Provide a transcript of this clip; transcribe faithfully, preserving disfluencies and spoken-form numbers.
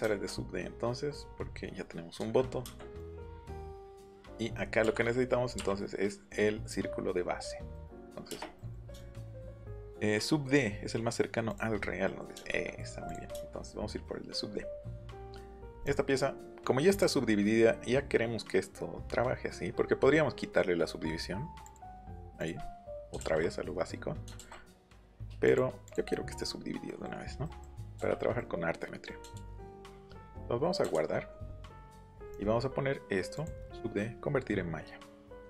tareas de subday entonces, porque ya tenemos un voto. Y acá lo que necesitamos entonces es el círculo de base. Entonces, eh, subd es el más cercano al real, ¿no? Eh, está muy bien. Entonces vamos a ir por el de subd. Esta pieza, como ya está subdividida, ya queremos que esto trabaje así, porque podríamos quitarle la subdivisión. Ahí, otra vez a lo básico. Pero yo quiero que esté subdividido de una vez, ¿no? Para trabajar con artemetría. Entonces vamos a guardar. Y vamos a poner esto, subd, convertir en malla.